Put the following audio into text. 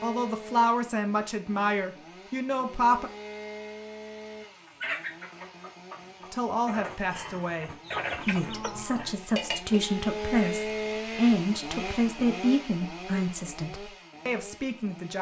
although the flowers I much admire. You know, Papa, till all have passed away. Yet such a substitution took place, and took place that evening, I insisted. Way of speaking, the